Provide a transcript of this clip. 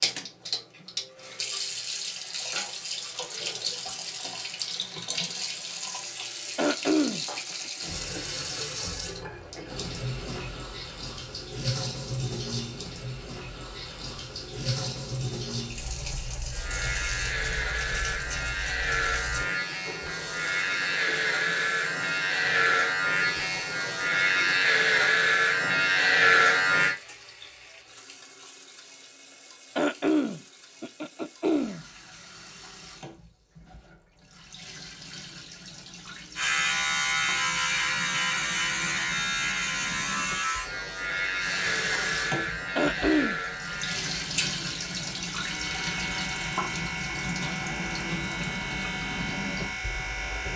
(no speech)